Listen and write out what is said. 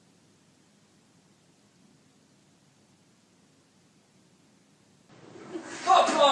(no speech)